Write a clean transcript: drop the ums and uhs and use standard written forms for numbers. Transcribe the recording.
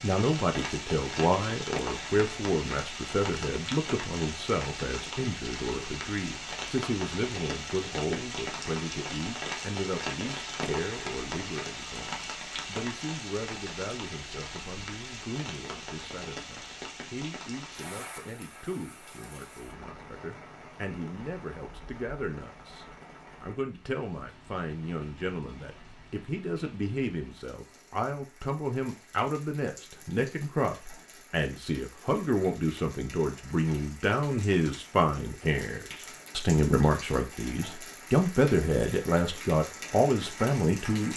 Now nobody could tell why or wherefore Master Featherhead looked upon himself as injured or aggrieved, since he was living in a good home with plenty to eat and without the least care or labor of his own. But he seemed rather to value himself upon being gloomy and dissatisfied. "He eats enough for Eddie too," remarked old Nutcracker, "and he never helps to gather nuts. I'm going to tell my fine young gentleman that if he doesn't behave himself, I'll tumble him out of the nest, neck and crop, and see if hunger won't do something towards bringing down his fine hairs." Listening to remarks like these, young Featherhead at last got all his family to